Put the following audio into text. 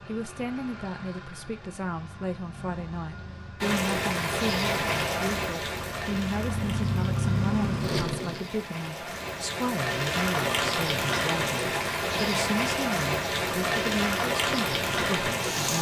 He was standing about near the Prospectus Arms late on Friday night, doing nothing and seeing everything as usual, when he noticed Mrs. Mullockson run out of the house like a juggernaut. Squire was nearly upset at his writing, but as soon as he ran, lifted the man for his finger,